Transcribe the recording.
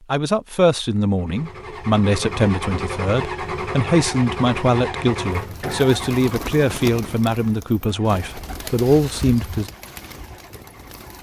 I was up first in the morning, Monday, September 23rd, and hastened my toilette guiltily, so as to leave a clear field for Madame the Cooper's wife, but all seemed